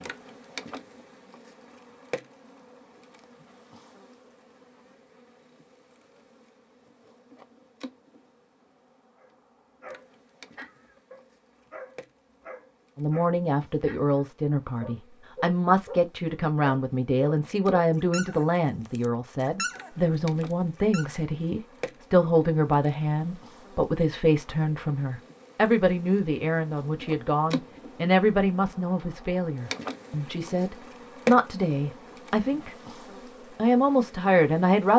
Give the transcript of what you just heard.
On the morning after the Earl's dinner party. "I must get you to come round with me, Dale, and see what I am doing to the land," the Earl said. "There is only one thing," said he, still holding her by the hand, but with his face turned from her. Everybody knew the errand on which he had gone, and everybody must know of his failure. And she said, "Not to day. I think I am almost tired, and I had rather